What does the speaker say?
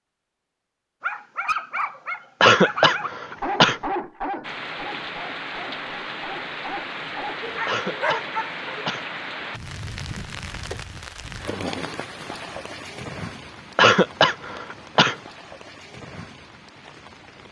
(no speech)